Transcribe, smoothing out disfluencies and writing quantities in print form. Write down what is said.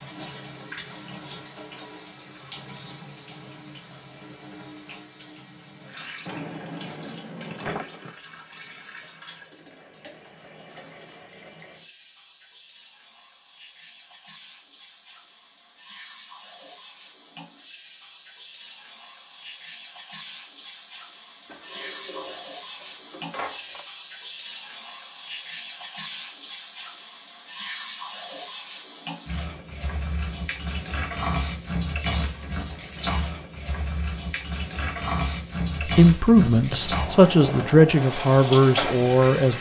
Improvements, such as the dredging of harbors or, as